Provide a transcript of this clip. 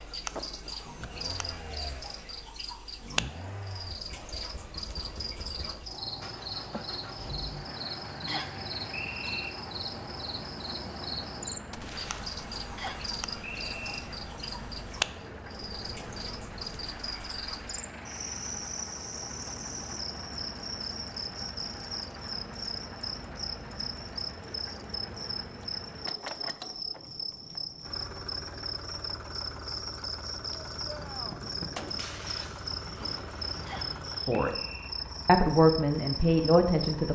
sport. Avid workmen and paid no attention to the